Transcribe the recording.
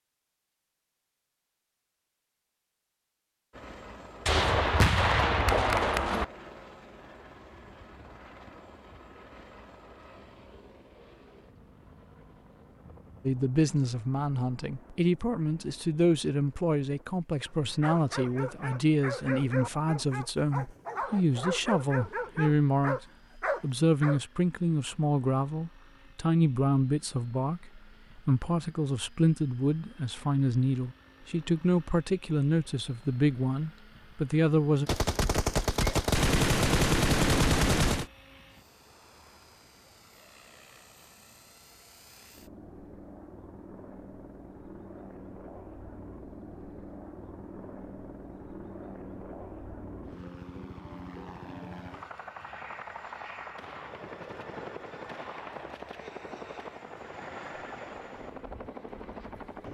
The business of manhunting. A department is to those it employs a complex personality with ideas and even fads of its own. "You use the shovel," he remarked, observing a sprinkling of small gravel, tiny brown bits of bark, and particles of splintered wood as fine as needle. She took no particular notice of the big one, but the other was